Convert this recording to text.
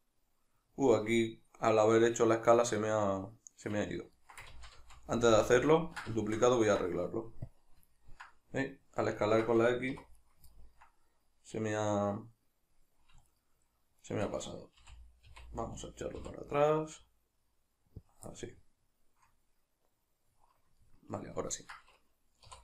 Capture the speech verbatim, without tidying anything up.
Uh, aquí al haber hecho la escala se me ha, se me ha ido. Antes de hacerlo, el duplicado voy a arreglarlo. ¿Veis? Al escalar con la X se me ha, se me ha pasado. Vamos a echarlo para atrás. Así. Vale, ahora sí.